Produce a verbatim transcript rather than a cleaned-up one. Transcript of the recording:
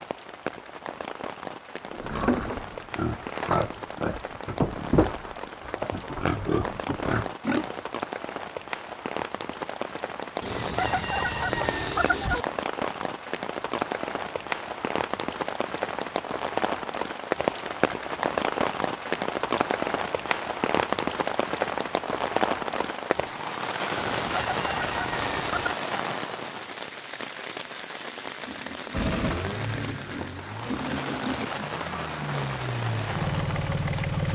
(no speech)